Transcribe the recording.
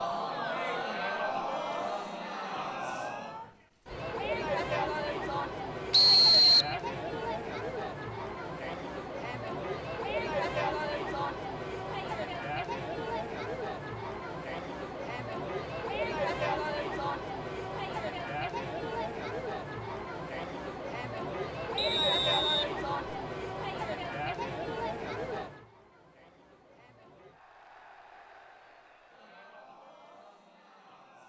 (no speech)